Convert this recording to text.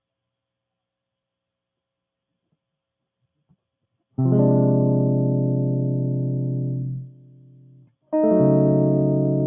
(no speech)